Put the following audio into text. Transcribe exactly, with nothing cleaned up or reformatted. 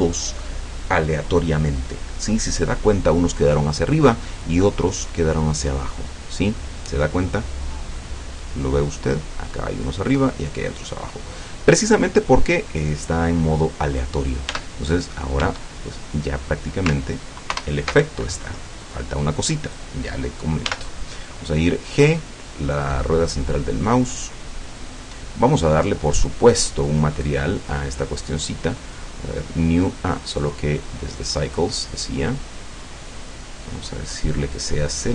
aleatoriamente, ¿sí? Si se da cuenta, unos quedaron hacia arriba y otros quedaron hacia abajo, ¿sí? ¿Se da cuenta? Lo ve usted, acá hay unos arriba y aquí hay otros abajo, precisamente porque eh, está en modo aleatorio. Entonces ahora pues ya prácticamente el efecto está. Falta una cosita, ya le comento. Vamos a ir G, la rueda central del mouse. Vamos a darle por supuesto un material a esta cuestioncita. New, ah, solo que desde Cycles decía, vamos a decirle que sea